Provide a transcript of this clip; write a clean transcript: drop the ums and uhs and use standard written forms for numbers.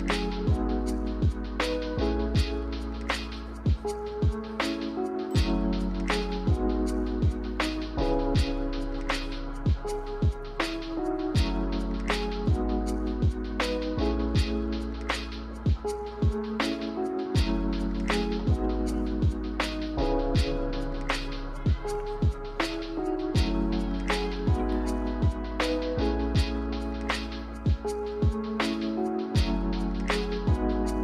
(no speech)